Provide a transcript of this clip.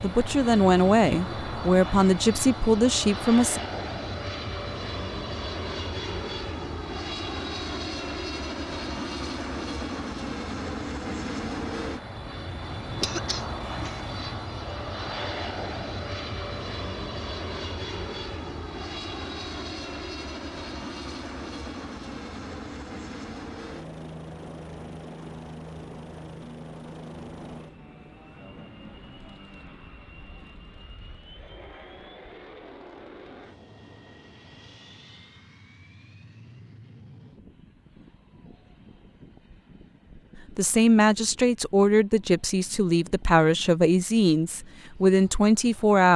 The butcher then went away, whereupon the gypsy pulled the sheep from a The same magistrates ordered the gypsies to leave the parish of Azines within 24 hours.